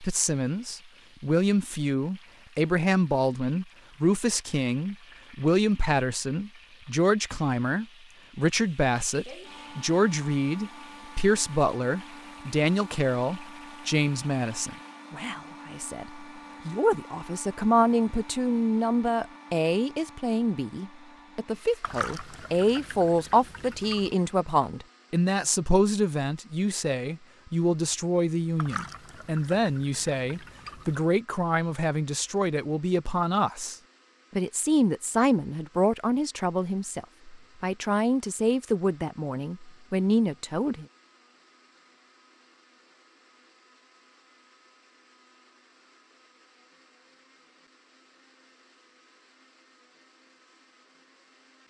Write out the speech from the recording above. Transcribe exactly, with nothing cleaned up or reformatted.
Fitzsimmons, William Few, Abraham Baldwin, Rufus King, William Patterson, George Clymer, Richard Bassett, George Reed, Pierce Butler, Daniel Carroll, James Madison. Well, I said, you're the officer commanding platoon number A is playing B. At the fifth hole, A falls off the tee into a pond. In that supposed event, you say, you will destroy the Union. And then you say, the great crime of having destroyed it will be upon us. But it seemed that Simon had brought on his trouble himself by trying to save the wood that morning when Nina told him.